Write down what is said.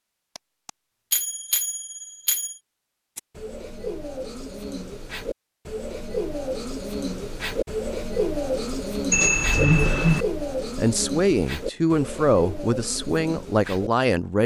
and swaying to and fro with a swing like a lion ready